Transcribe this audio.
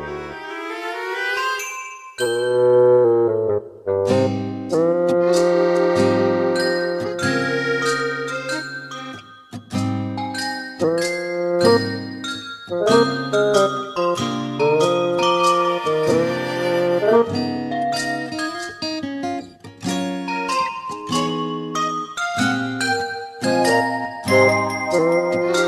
(no speech)